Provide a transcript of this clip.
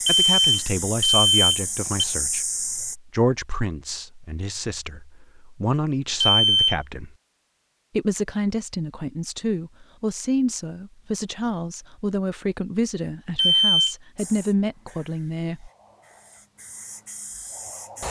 At the captain's table I saw the object of my search. George Prince and his sister, one on each side of the captain. It was a clandestine acquaintance too, or seemed so, for Sir Charles, although a frequent visitor at her house, had never met Quadling there.